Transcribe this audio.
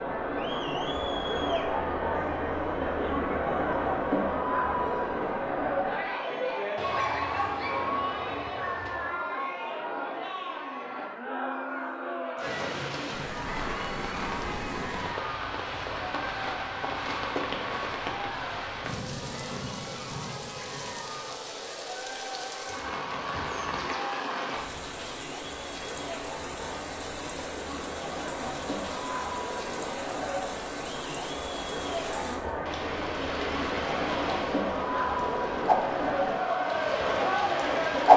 (no speech)